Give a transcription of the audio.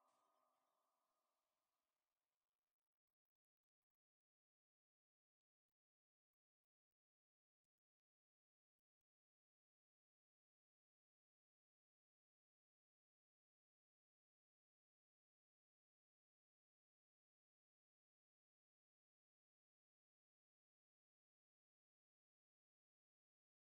(no speech)